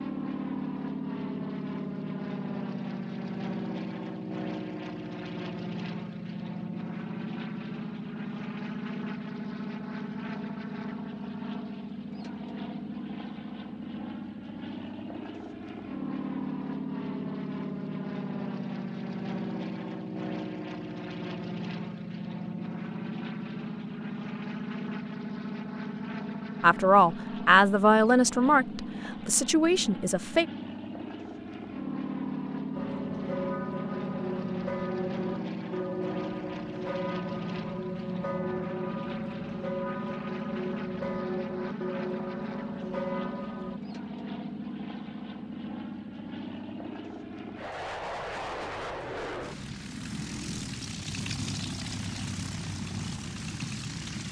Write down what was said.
After all, as the violinist remarked, the situation is a fake.